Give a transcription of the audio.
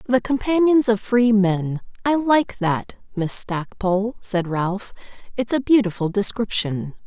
"The companions of free men. I like that, Miss Stackpole," said Ralph. "It's a beautiful description."